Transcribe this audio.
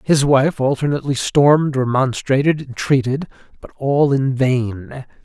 His wife alternately stormed, remonstrated, entreated, but all in vain.